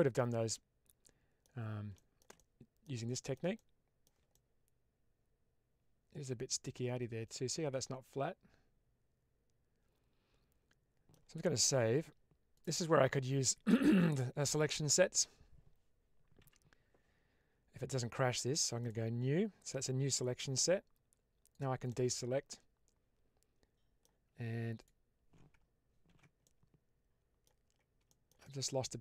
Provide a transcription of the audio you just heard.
could have done those using this technique. It is a bit sticky-outy there too. See how that's not flat? So I'm going to save. This is where I could use selection sets if it doesn't crash this. So I'm going to go new. So that's a new selection set. Now I can deselect and I've just lost